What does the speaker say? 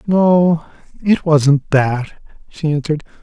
No, it wasn't that, she answered.